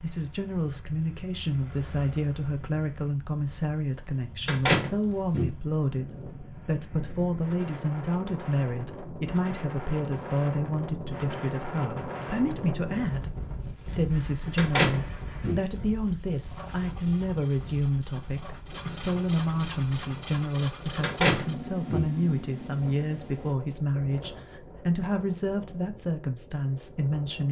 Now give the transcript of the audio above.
Mrs. General's communication of this idea to her clerical and commissariat connection was so warmly applauded, that but for the lady's undoubted merit, it might have appeared as though they wanted to get rid of her. "Permit me to add," said Mrs. General, "that beyond this I can never resume the topic. The stolen amount from Mrs. General is to have bought himself an annuity some years before his marriage, and to have reserved that circumstance in mentioning